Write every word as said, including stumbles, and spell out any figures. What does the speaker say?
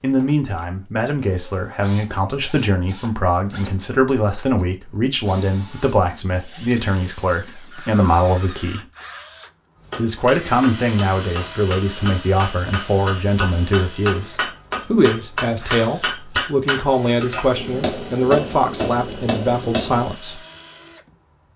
In the meantime, Madame Goesler, having accomplished the journey from Prague in considerably less than a week, reached London with the blacksmith, the attorney's clerk, and the model of the key. It is quite a common thing nowadays for ladies to make the offer and for gentlemen to refuse. "Who is?" asked Hale, looking calmly at his questioner, and the Red Fox lapped in baffled silence.